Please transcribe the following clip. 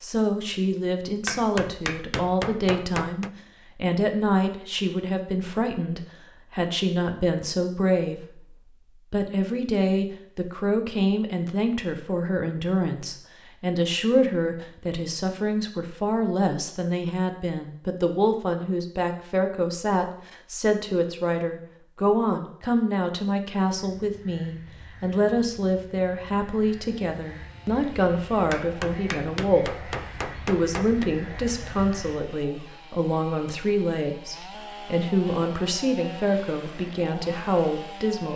So she lived in solitude all the daytime, and at night she would have been frightened had she not been so brave. But every day the Crow came and thanked her for her endurance, and assured her that his sufferings were far less than they had been. But the wolf on whose back Ferko sat said to its rider, "Go on, come now to my castle with me, and let us live there happily together." He had not gone far before he met a wolf, who was limping disconsolately along on 3 legs, and who, on perceiving Ferko, began to howl dismally.